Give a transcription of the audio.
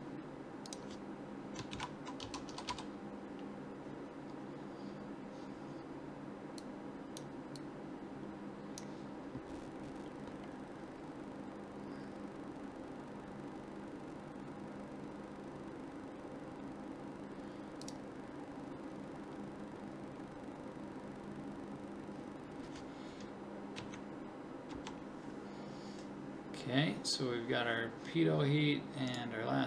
Okay, so we've got our pitot heat and our last